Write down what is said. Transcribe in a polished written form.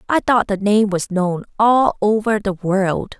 I thought the name was known all over the world.